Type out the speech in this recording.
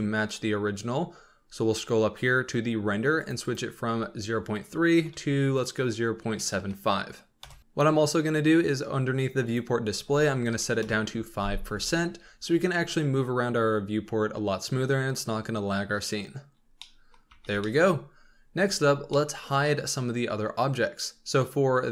match the original. So we'll scroll up here to the render and switch it from 0.3 to, let's go 0.75. What I'm also going to do is underneath the viewport display, I'm going to set it down to 5% so we can actually move around our viewport a lot smoother and it's not going to lag our scene. There we go. Next up, let's hide some of the other objects. So for